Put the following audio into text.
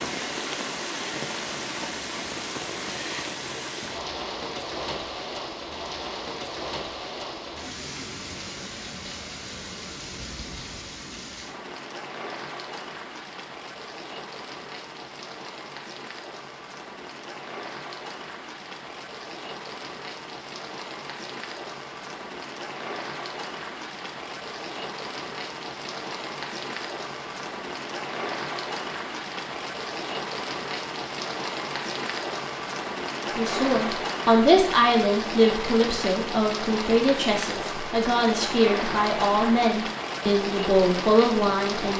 For sure. On this island lived Calypso of the braided tresses, a goddess feared by all men in the bowl full of wine and